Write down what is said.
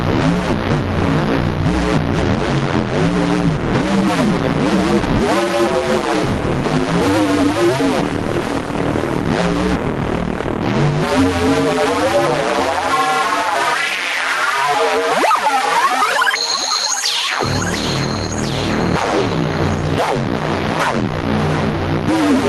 (no speech)